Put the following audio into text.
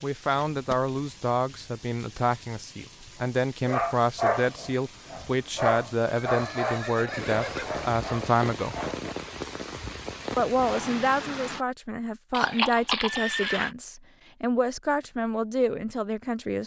We found that our loose dogs had been attacking a seal, and then came across a dead seal which had evidently been worried to death some time ago. But wolves and thousands of Scotchmen have fought and died to protest against, and what Scotchmen will do until their country is